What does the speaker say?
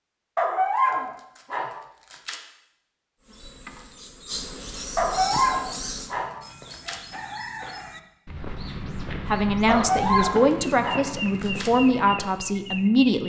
Having announced that he was going to breakfast and would perform the autopsy immediately